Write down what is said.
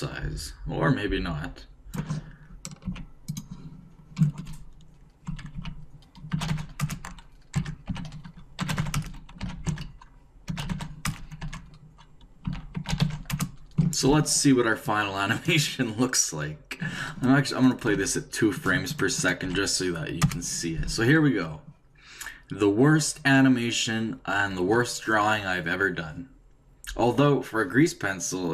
size, or maybe not. So let's see what our final animation looks like. I'm going to play this at 2 frames per second just so that you can see it. So here we go. The worst animation and the worst drawing I've ever done. Although for a grease pencil,